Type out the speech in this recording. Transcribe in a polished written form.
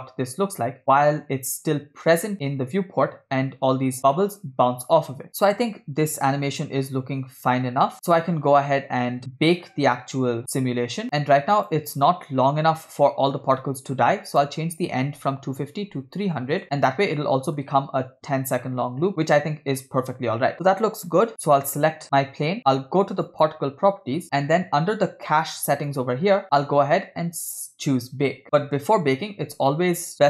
this looks like while it's still present in the viewport and all these bubbles bounce off of it. So I think this animation is looking fine enough. So I can go ahead and bake the actual simulation. And right now it's not long enough for all the particles to die. So I'll change the end from 250 to 300. And that way it'll also become a 10-second long loop, which I think is perfectly all right. So that looks good. So I'll select my plane. I'll go to the particle properties, and then under the cache settings over here, I'll go ahead and choose bake. But before baking, it's always best